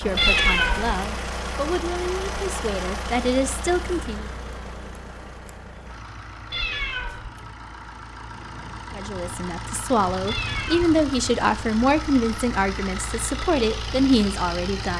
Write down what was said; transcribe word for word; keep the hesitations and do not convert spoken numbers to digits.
pure platonic love, but would willingly persuade her that it is still continued. Credulous enough to swallow, even though he should offer more convincing arguments to support it than he has already done.